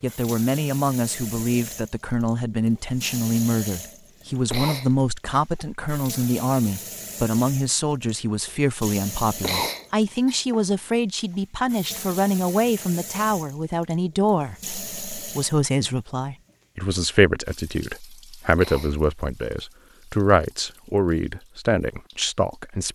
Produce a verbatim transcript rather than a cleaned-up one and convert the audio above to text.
Yet there were many among us who believed that the colonel had been intentionally murdered. He was one of the most competent colonels in the army, but among his soldiers he was fearfully unpopular. I think she was afraid she'd be punished for running away from the tower without any door, was Jose's reply. It was his favorite attitude, habit of his West Point days, to write or read standing, stalk, and speak.